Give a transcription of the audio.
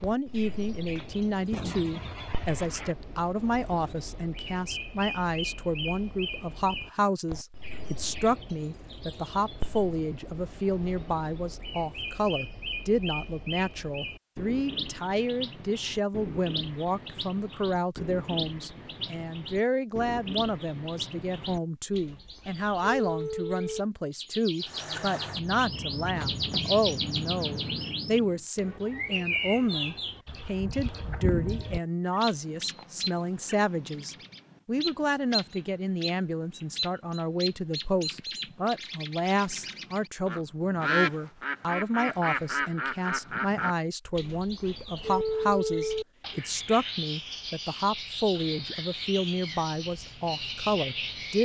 One evening in 1892, as I stepped out of my office and cast my eyes toward one group of hop houses, it struck me that the hop foliage of a field nearby was off color, did not look natural. 3 tired, disheveled women walked from the corral to their homes, and very glad one of them was to get home too. And how I longed to run someplace too, but not to laugh. Oh no, they were simply and only painted, dirty, and nauseous-smelling savages. We were glad enough to get in the ambulance and start on our way to the post, but alas, our troubles were not over. Out of my office and cast my eyes toward one group of hop houses, it struck me that the hop foliage of a field nearby was off color.